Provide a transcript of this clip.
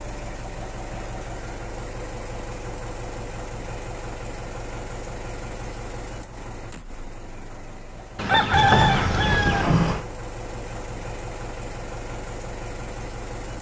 (no speech)